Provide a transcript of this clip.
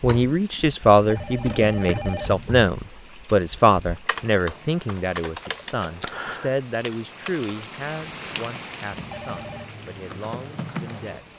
When he reached his father, he began making himself known. But his father, never thinking that it was his son, said that it was true he had once had a son, but he had long been dead.